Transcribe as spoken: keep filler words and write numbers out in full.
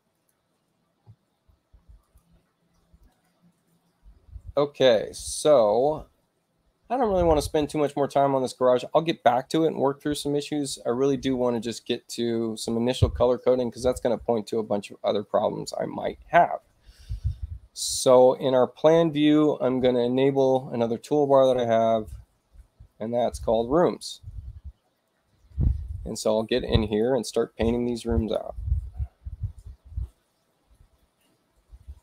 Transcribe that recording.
Okay, so I don't really want to spend too much more time on this garage. I'll get back to it and work through some issues. I really do want to just get to some initial color coding because that's going to point to a bunch of other problems I might have. So in our plan view, I'm going to enable another toolbar that I have, and that's called rooms. And so I'll get in here and start painting these rooms out.